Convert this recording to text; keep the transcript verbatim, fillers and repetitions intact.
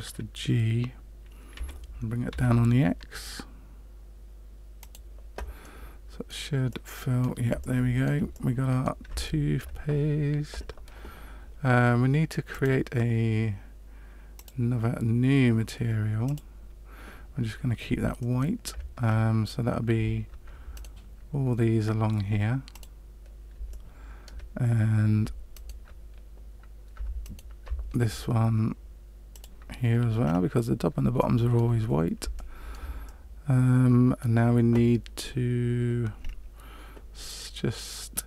Just the G and bring it down on the X. So it should fill. Yep, there we go. We got our toothpaste. Um, we need to create a another new material. I'm just going to keep that white. Um, so that'll be all these along here, and this one here as well, because the top and the bottoms are always white. Um, and now we need to just